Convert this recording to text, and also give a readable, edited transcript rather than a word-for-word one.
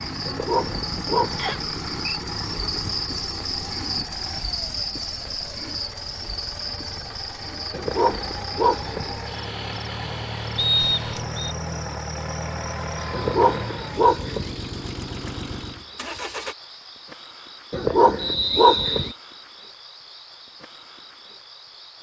(no speech)